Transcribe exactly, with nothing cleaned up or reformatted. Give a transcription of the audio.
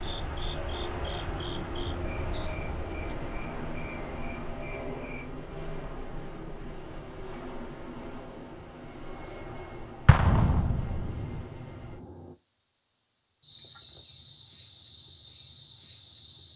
(no speech)